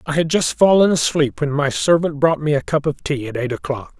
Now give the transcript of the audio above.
I had just fallen asleep when my servant brought me a cup of tea at 8 o'clock.